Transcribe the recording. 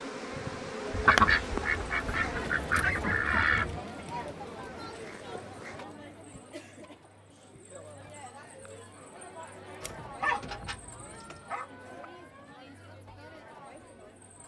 (no speech)